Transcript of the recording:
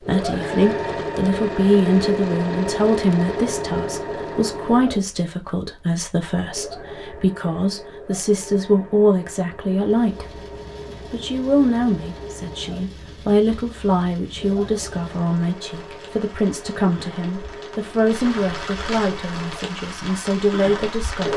That evening, the little bee entered the room and told him that this task was quite as difficult as the first, because the sisters were all exactly alike. "But you will know me," said she, "by a little fly which he will discover on my cheek." For the prince to come to him, the frozen breath replied to the messengers, and so delayed the discovery